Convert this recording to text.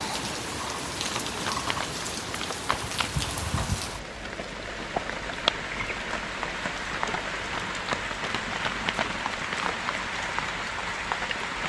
(no speech)